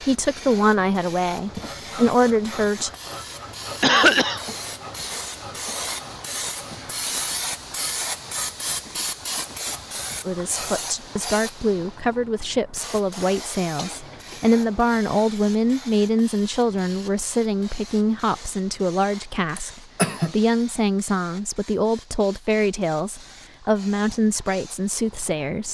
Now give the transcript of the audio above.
He took the one I had away and ordered her to... with his foot is dark blue, covered with ships full of white sails, and in the barn old women, maidens, and children were sitting picking hops into a large cask. The young sang songs, but the old told fairy tales of mountain sprites and soothsayers.